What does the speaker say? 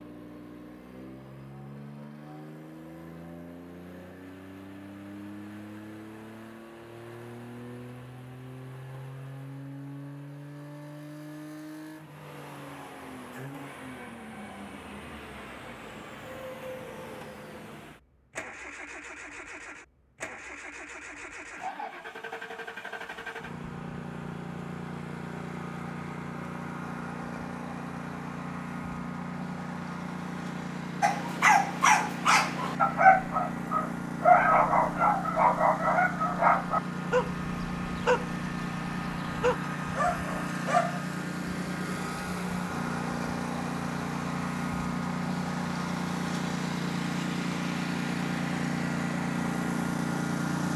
(no speech)